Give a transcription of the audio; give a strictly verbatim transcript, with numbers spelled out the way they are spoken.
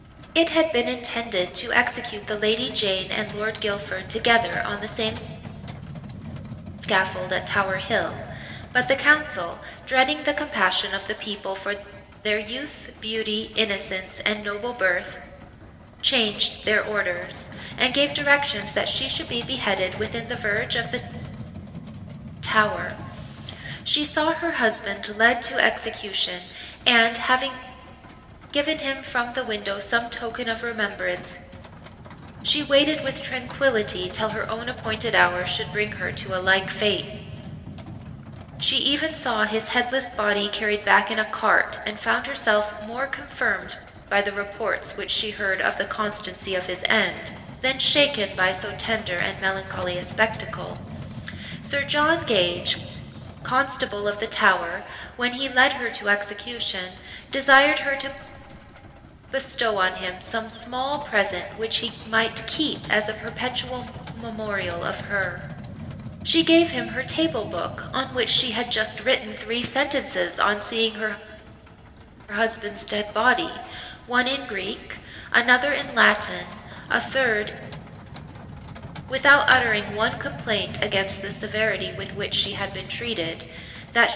It had been intended to execute the Lady Jane and Lord Guilford together on the same scaffold at Tower Hill, but the council, dreading the compassion of the people for their youth, beauty, innocence, and noble birth, changed their orders, and gave directions that she should be beheaded within the verge of the tower. She saw her husband led to execution, and, having given him from the window some token of remembrance, she waited with tranquillity till her own appointed hour should bring her to a like fate. She even saw his headless body carried back in a cart, and found herself more confirmed by the reports which she heard of the constancy of his end, than shaken by so tender and melancholy a spectacle. Sir John Gage, constable of the Tower, when he led her to execution, desired her to bestow on him some small present which he might keep as a perpetual memorial of her. She gave him her table book, on which she had just written three sentences on seeing her, her husband's dead body, one in Greek, another in Latin, a third, without uttering one complaint against the severity with which she had been treated, that